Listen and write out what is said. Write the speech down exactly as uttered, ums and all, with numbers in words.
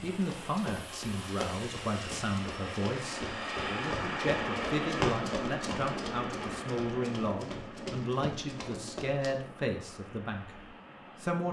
Even the fire seemed roused by the sound of her voice. A little jet of vivid light leapt up out of the smouldering log and lighted the scared face of the banker. Somewhat